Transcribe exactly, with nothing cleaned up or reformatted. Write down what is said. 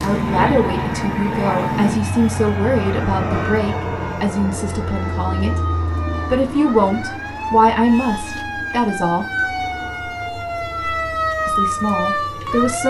I would rather wait until you go, as you seem so worried about the break, as you insist upon calling it. But if you won't, why I must, that is all. Small. There was so